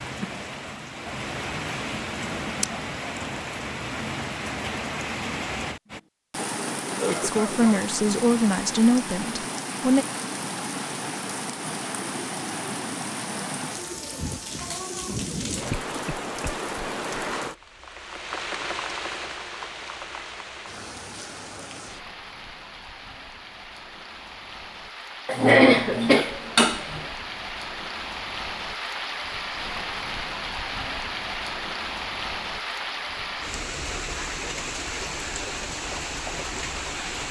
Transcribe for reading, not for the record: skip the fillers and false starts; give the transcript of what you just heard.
School for nurses organized and opened. When they